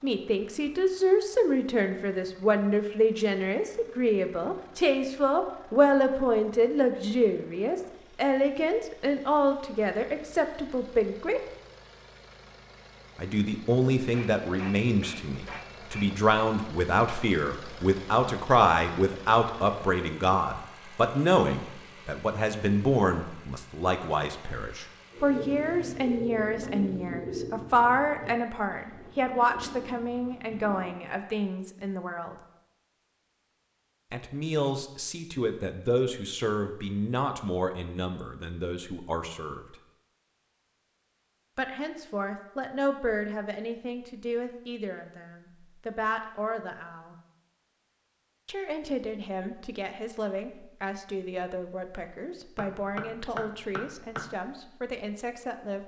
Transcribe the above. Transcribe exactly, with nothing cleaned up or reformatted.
Methinks he deserves some return for this wonderfully generous, agreeable, tasteful, well-appointed, luxurious, elegant, and altogether acceptable banquet." "I do the only thing that remains to me, to be drowned without fear, without a cry, without upbraiding God, but knowing that what has been born must likewise perish." For years and years and years, afar and apart, he had watched the coming and going of things in the world. "At meals see to it that those who serve be not more in number than those who are served. But henceforth let no bird have anything to do with either of them, the bat or the owl." Nature intended him to get his living, as do the other woodpeckers, by boring into old trees and stumps for the insects that live